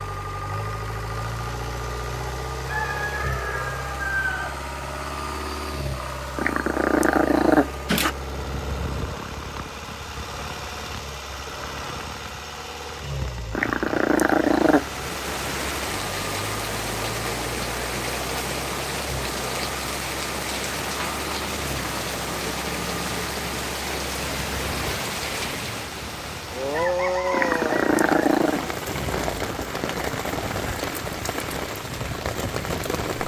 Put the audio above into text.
(no speech)